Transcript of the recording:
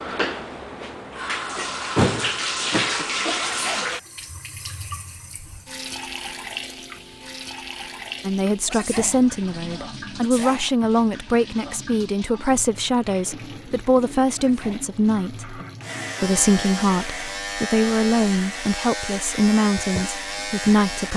And they had struck a descent in the road, and were rushing along at breakneck speed into oppressive shadows that bore the first imprints of night. With a sinking heart, that they were alone and helpless in the mountains, with night upon